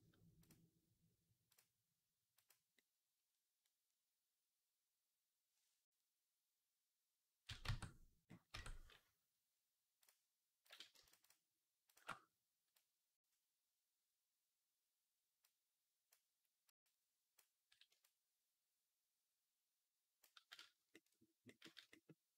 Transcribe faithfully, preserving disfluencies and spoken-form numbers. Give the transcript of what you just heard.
(no speech)